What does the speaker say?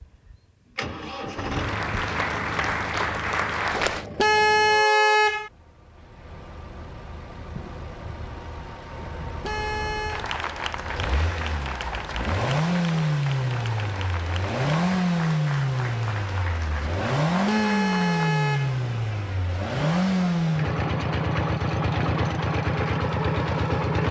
(no speech)